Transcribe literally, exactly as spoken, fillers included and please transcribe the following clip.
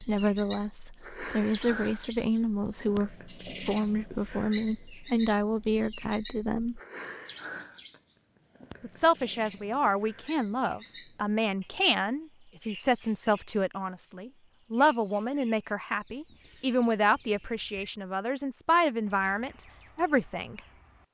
Nevertheless, there is a race of animals who were formed before me, and I will be your guide to them. But selfish as we are, we can love. A man can, if he sets himself to it honestly, love a woman and make her happy, even without the appreciation of others, in spite of environment, everything.